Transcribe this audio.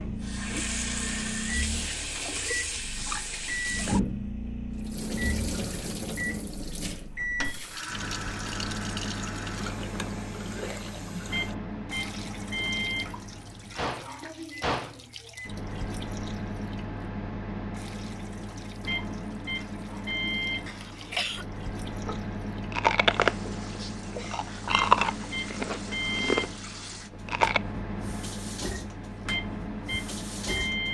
(no speech)